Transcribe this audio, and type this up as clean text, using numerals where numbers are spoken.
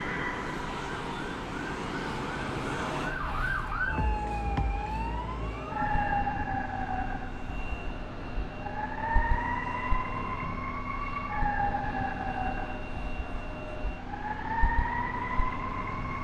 (no speech)